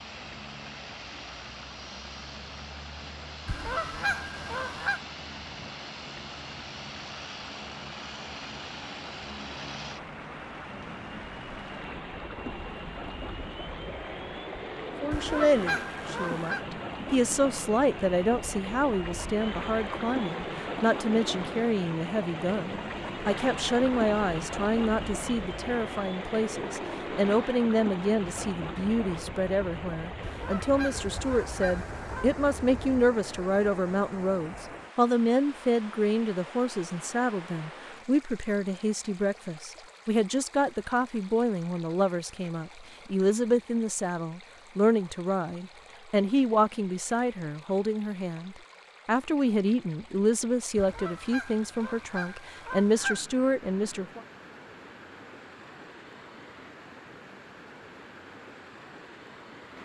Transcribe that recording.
Shillelagh, she remarked. He is so slight that I don't see how he will stand the hard climbing, not to mention carrying a heavy gun. I kept shutting my eyes, trying not to see the terrifying places, and opening them again to see the beauty spread everywhere, until Mr. Stewart said, "It must make you nervous to ride over mountain roads." While the men fed grain to the horses and saddled them, we prepared a hasty breakfast. We had just got the coffee boiling when the lovers came up, Elizabeth in the saddle, learning to ride, and he walking beside her, holding her hand. After we had eaten, Elizabeth selected a few things from her trunk, and Mr. Stewart and Mr.